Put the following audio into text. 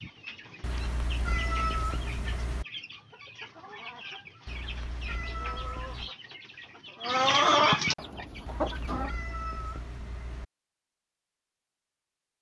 (no speech)